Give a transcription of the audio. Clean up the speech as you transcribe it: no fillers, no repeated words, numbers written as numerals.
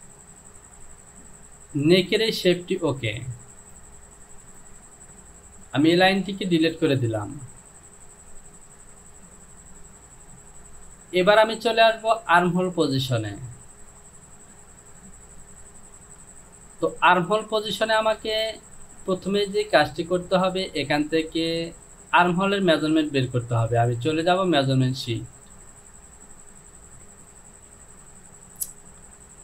নেকের এই শেপটি ওকে, আমি এই লাইনটিকে ডিলিট করে দিলাম। এবার আমি চলে আসবো আর্মহোল পজিশনে। তো আর্মহোল পজিশনে আমাকে প্রথমে যে কাজটি করতে হবে, এখান থেকে আর্মহোলের মেজারমেন্ট বের করতে হবে। আমি চলে যাব মেজারমেন্ট শীট।